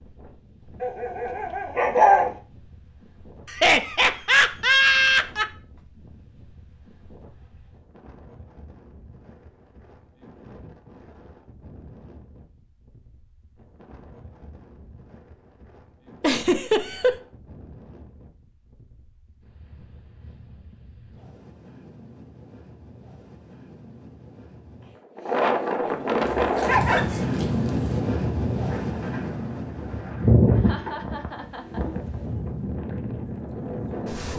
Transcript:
(no speech)